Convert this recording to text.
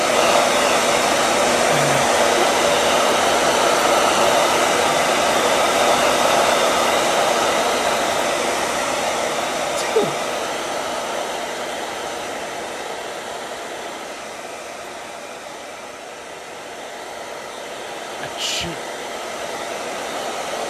Shoot.